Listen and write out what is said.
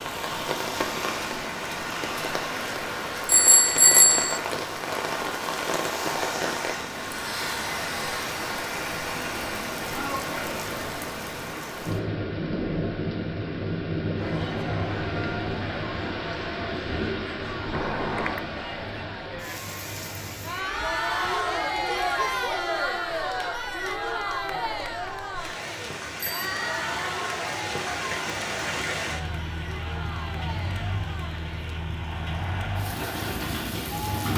(no speech)